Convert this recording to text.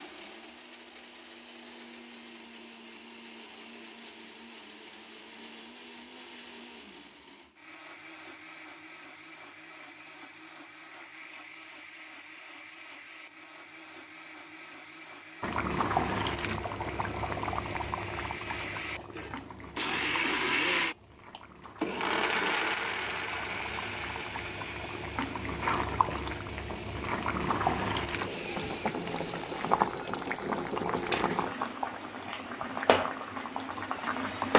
(no speech)